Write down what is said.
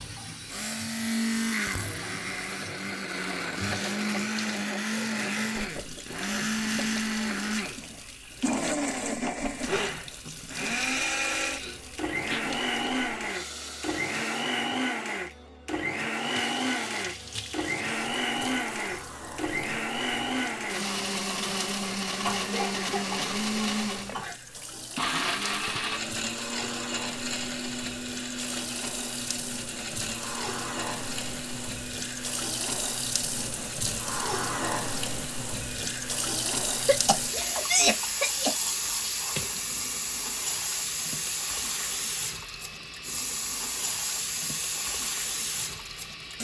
(no speech)